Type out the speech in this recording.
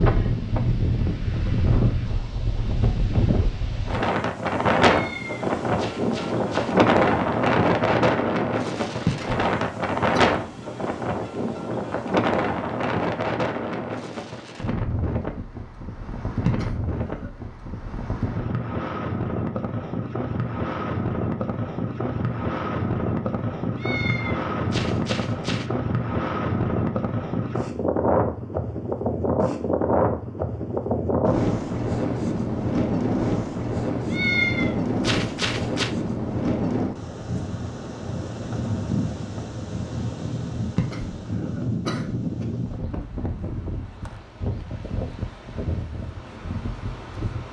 (no speech)